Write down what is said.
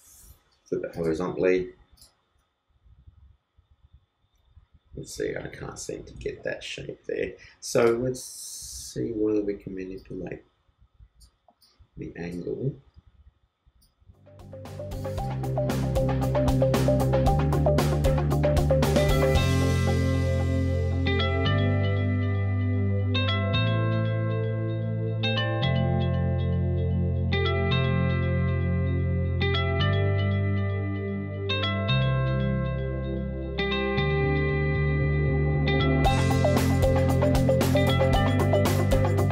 flip it horizontally. Let's see, I can't seem to get that shape there. So let's see whether we can manipulate the angle.